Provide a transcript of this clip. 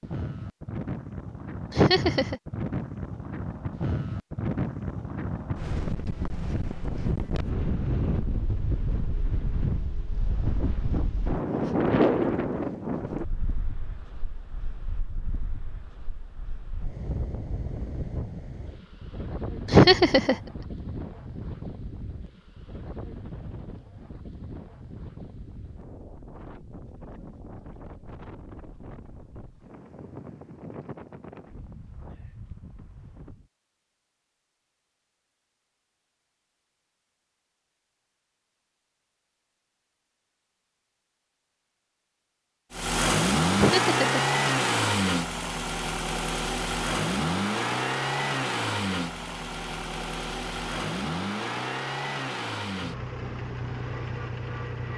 (no speech)